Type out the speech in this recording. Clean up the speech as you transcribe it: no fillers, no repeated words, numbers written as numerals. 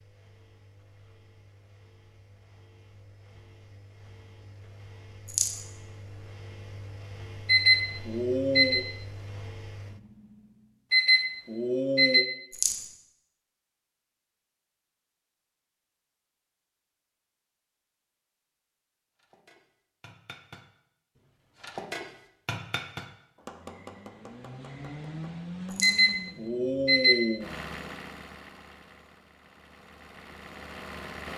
(no speech)